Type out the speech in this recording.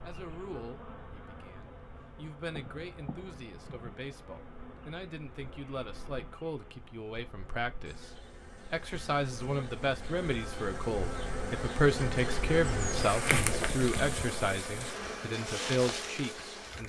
As a rule, he began, you've been a great enthusiast over baseball, and I didn't think you'd let a slight cold keep you away from practice. Exercise is one of the best remedies for a cold. If a person takes care of himself through exercising, it into Phil's cheeks and